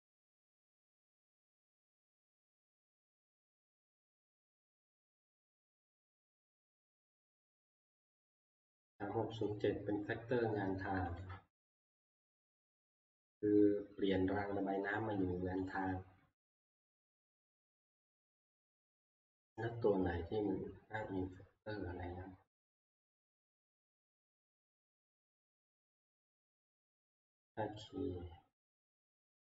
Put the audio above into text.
3607เป็นแฟกเตอร์งานทางคือเปลี่ยนรางระบายน้ำมาอยู่งานทางแล้วตัวไหนที่มันอ้างอิงแฟกเตอร์อะไรนะโอเค